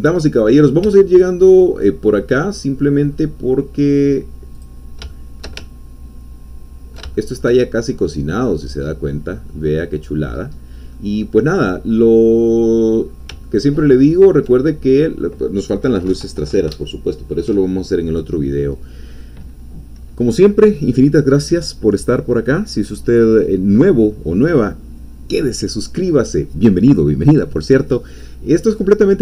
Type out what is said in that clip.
Damas y caballeros, vamos a ir llegando por acá simplemente porque esto está ya casi cocinado, si se da cuenta. Vea qué chulada. Y pues nada, lo que siempre le digo, recuerde que nos faltan las luces traseras, por supuesto, por eso lo vamos a hacer en el otro video. Como siempre, infinitas gracias por estar por acá. Si es usted nuevo o nueva, quédese, suscríbase. Bienvenido, bienvenida, por cierto. Esto es completamente